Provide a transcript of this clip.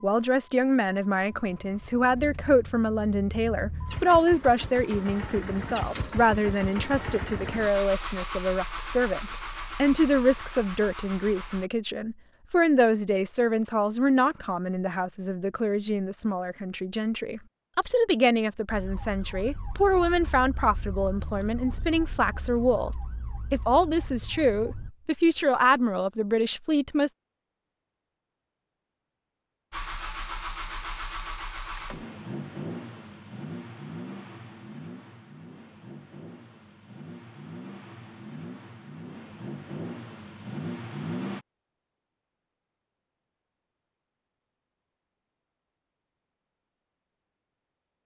well-dressed young men of my acquaintance who had their coat from a London tailor would always brush their evening suit themselves, rather than entrust it to the carelessness of a rough servant, and to the risks of dirt and grease in the kitchen. For in those days servants' halls were not common in the houses of the clergy and the smaller country gentry. Up to the beginning of the present century, poor women found profitable employment in spinning flax or wool. If all this is true, the future admiral of the British fleet must